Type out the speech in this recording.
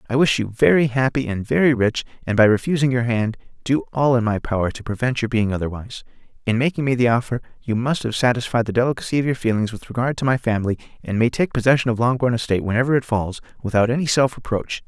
I wish you very happy and very rich, and by refusing your hand, do all in my power to prevent your being otherwise. In making me the offer, you must have satisfied the delicacy of your feelings with regard to my family, and may take possession of Longbourn Estate whenever it falls, without any self-reproach.